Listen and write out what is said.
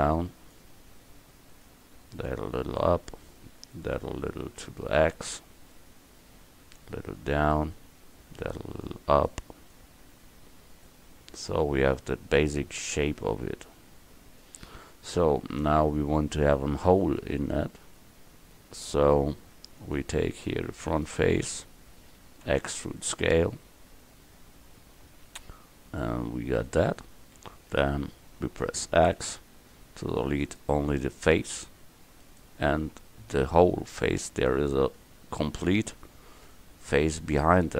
down, that a little up, that a little to the X, little down, that a little up. So we have the basic shape of it. So now we want to have a hole in that. So we take here the front face, extrude scale, and we got that. Then we press X to delete only the face, and the whole face. There is a complete face behind that.